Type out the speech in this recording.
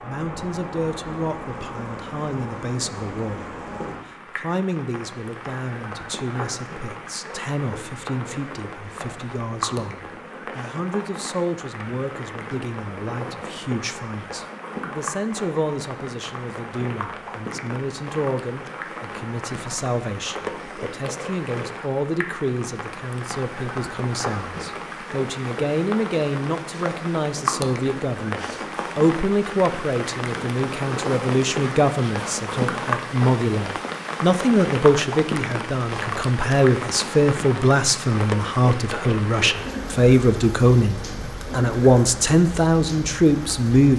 Mountains of dirt and rock were piled high near the base of the wall. Climbing these, we looked down into two massive pits, 10 or 15 feet deep and 50 yards long, where hundreds of soldiers and workers were digging in the light of huge fires. At the centre of all this opposition was the Duma and its militant organ, the Committee for Salvation, protesting against all the decrees of the Council of People's Commissars, voting again and again not to recognise the Soviet government, openly cooperating with the new counter-revolutionary government set up at Moghilev. Nothing that the Bolsheviki had done could compare with this fearful blasphemy in the heart of Holy Russia in favour of Dukhonin, and at once 10,000 troops moved